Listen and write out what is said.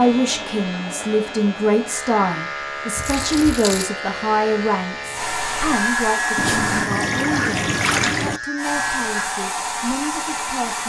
Irish kings lived in great style, especially those of the higher ranks, and, like the kings of our own day, kept in their palaces numbers of persons